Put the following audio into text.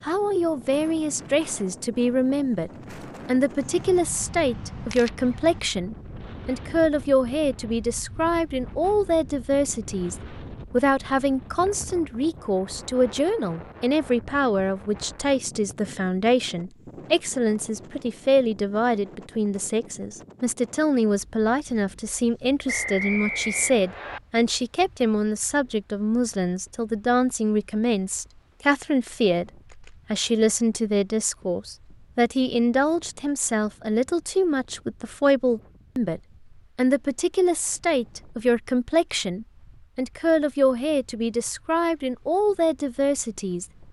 How are your various dresses to be remembered, and the particular state of your complexion and curl of your hair to be described in all their diversities, without having constant recourse to a journal, in every power of which taste is the foundation? Excellence is pretty fairly divided between the sexes." Mr. Tilney was polite enough to seem interested in what she said, and she kept him on the subject of muslins till the dancing recommenced. Catherine feared, as she listened to their discourse, that he indulged himself a little too much with the foible "but," and the particular state of your complexion and curl of your hair to be described in all their diversities,